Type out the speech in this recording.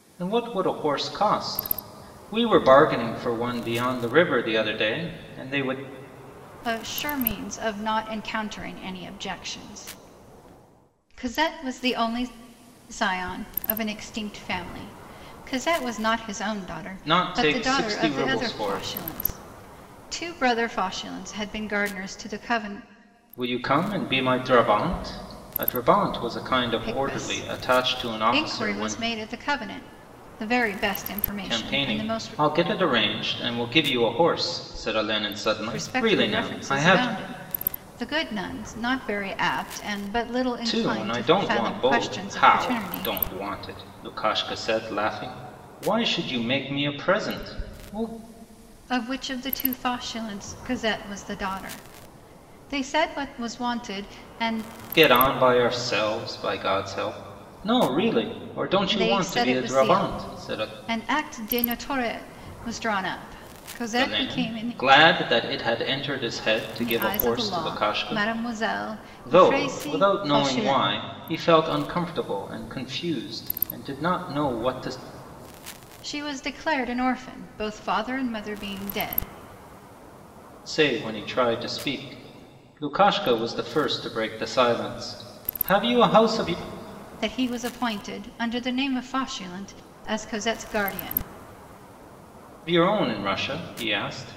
And what would a horse cost? We were bargaining for one beyond the river the other day, and they would... A sure means of not encountering any objections. Cosette was the only scion of an extinct family. Cosette was not his own daughter, but the daughter of the other Fauchelevents. 2 brother Fauchelevents had been gardeners to the convent. Will you come and be my drabant? A drabant was a kind of orderly attached to an officer. Inquiry was made at the Covenant. The very best information. Campaigning. And the most... I'll get it arranged, and we'll give you a horse, said Olenin suddenly. Really now, I have... The good nuns, not very apt, and but little inclined to fathom questions of paternity. Don't want it, Lukashka said, laughing. Why should you make me a present? Well, of which of the 2 Fauchelevents Cosette was the daughter? They said what was wanted, and... Get on by ourselves, by God's help. No, really, or don't you want to be a drabant? Said an acte de notoriété was drawn up. Cosette became glad that it had entered his head to give a horse to Lukashka. Mademoiselle, though, without knowing why, he felt uncomfortable and confused, and did not know what to... She was declared an orphan, both father and mother being dead. Say when he tried to speak. Lukashka was the first to break the silence. Have you a house of... That he was appointed, under the name of Fauchelevent, as Cosette's guardian. Your own in Russia? He asked.